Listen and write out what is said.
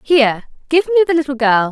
Here, give me the little girl.